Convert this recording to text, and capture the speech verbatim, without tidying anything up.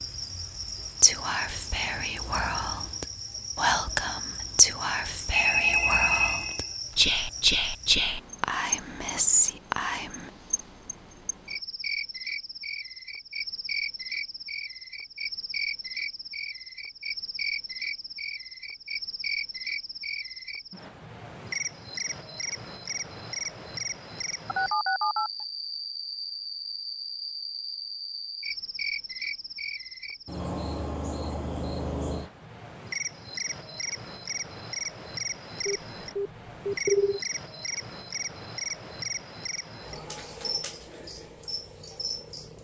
to our fairy world. Welcome to our fairy world. J, J, J. I miss you. I'm...